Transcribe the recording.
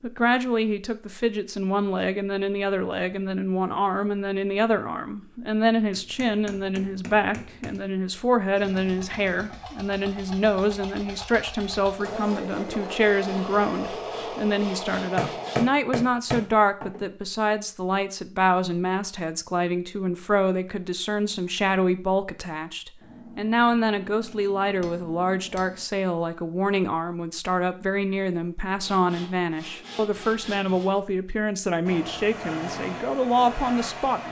But gradually he took the fidgets in one leg, and then in the other leg, and then in one arm, and then in the other arm, and then in his chin, and then in his back, and then in his forehead, and then in his hair, and then in his nose, and then he stretched himself recumbent on 2 chairs and groaned, and then he started up. The night was not so dark but that besides the lights at bows and mastheads gliding to and fro, they could discern some shadowy bulk attached, and now and then a ghostly lighter with a large dark sail like a warning arm would start up very near them, pass on, and vanish. The first man of a wealthy appearance that I meet, shake him and say, "Go the law upon the spot,